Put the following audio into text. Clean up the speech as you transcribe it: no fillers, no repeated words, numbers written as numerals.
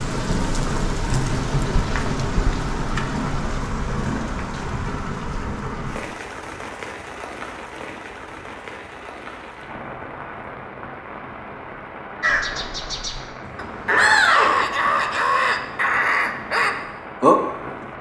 (no speech)